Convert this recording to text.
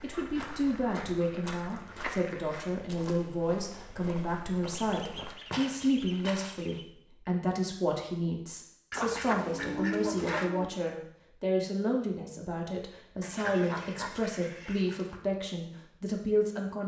"It would be too bad to wake him now," said the doctor in a low voice, coming back to her side. "He is sleeping restfully, and that is what he needs. It's the strongest of the mercy of the watcher. There is a loneliness about it, a silent, expressive plea for protection that appeals unconsciously